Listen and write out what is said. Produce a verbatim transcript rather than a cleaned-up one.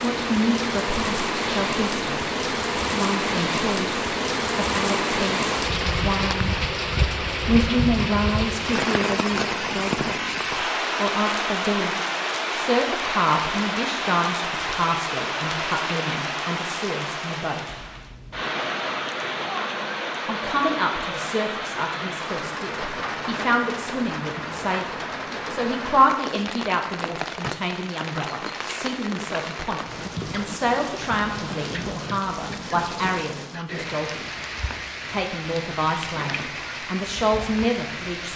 What we need to prepare shall feast, light and choice, the palate taste, wine. When we may rise to hear the lute well touched, or ask for beef, serve the carp in a dish garnished with parsley and cut lemon and the sauce in a boat. On coming up to the surface after his first dip, he found that swimming wouldn't save him, so he quietly emptied out the water contained in the umbrella, seated himself upon it, and sailed triumphantly into the harbour like Arion on his dolphin, taking north of Iceland, and the shoals never reached